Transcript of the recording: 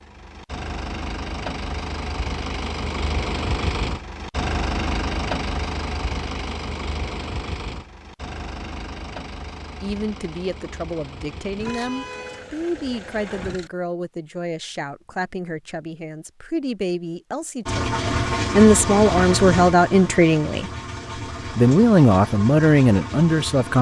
Even to be at the trouble of dictating them? Baby, cried the little girl with a joyous shout, clapping her chubby hands. Pretty baby, Elsie took. And the small arms were held out entreatingly. Then wheeling off and muttering in an underslept